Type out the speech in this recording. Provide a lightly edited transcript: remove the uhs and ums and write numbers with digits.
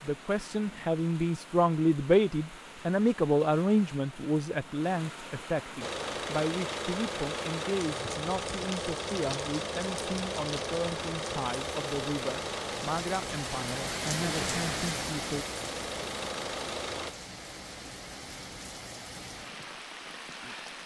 The question having been strongly debated, an amicable arrangement was at length effected, by which Filippo engaged not to interfere with anything on the Florentine side of the river, Magra and Panera, and never sending people.